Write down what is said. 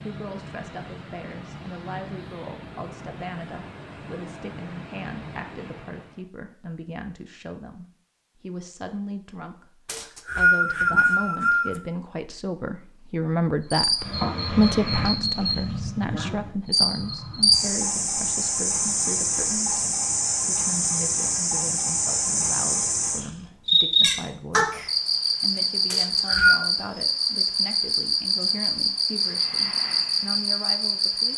Two girls dressed up as bears, and a lively girl called Stepanida, with a stick in her hand, acted the part of keeper and began to show them. He was suddenly drunk, although to that moment he had been quite sober. He remembered that. Mitya pounced on her, snatched her up in his arms, and carried the precious virgin through the curtains. He turned to Mitya and delivered himself in a loud, firm, dignified voice. And Mitya began telling her all about it, disconnectedly, incoherently, feverishly. And on the arrival of the police